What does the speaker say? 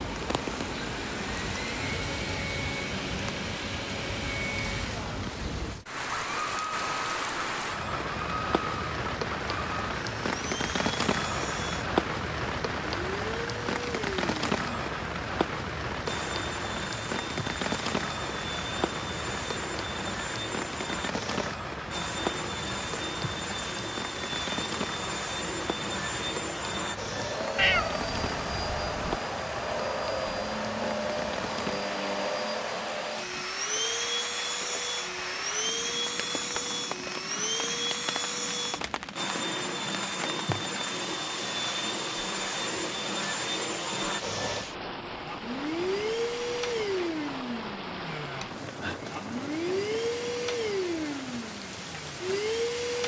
(no speech)